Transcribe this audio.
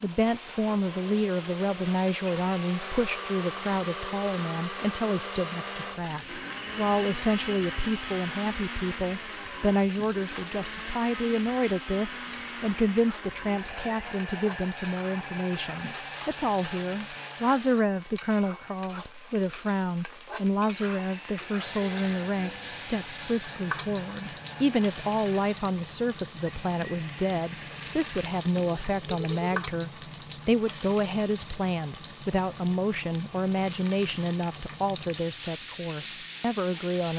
The bent form of the leader of the rebel Nigerite army pushed through the crowd of taller men until he stood next to Pratt. While essentially a peaceful and happy people, the Nigerters were justifiably annoyed at this and convinced the tramp's captain to give them some more information. "It's all here." "Lazarev," the colonel called with a frown, and Lazarev, the first soldier in the rank, stepped briskly forward. Even if all life on the surface of the planet was dead, this would have no effect on the Magter. They would go ahead as planned, without emotion or imagination enough to alter their set course. Never agree on